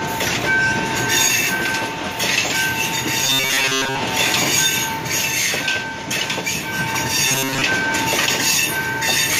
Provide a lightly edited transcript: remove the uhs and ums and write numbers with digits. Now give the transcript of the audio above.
(no speech)